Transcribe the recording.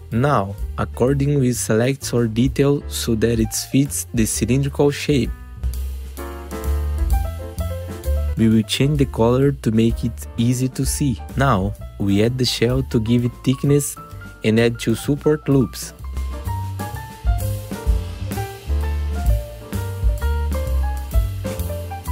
Now, according we select our detail so that it fits the cylindrical shape. We will change the color to make it easy to see. Now, we add the shell to give it thickness and add 2 support loops.